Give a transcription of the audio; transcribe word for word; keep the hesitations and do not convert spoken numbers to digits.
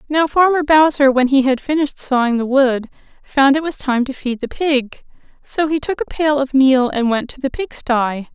Now Farmer Bowser, when he had finished sawing the wood, found it was time to feed the pig. So he took a pail of meal and went to the pigsty.